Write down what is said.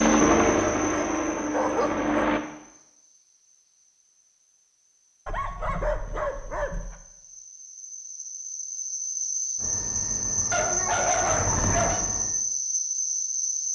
(no speech)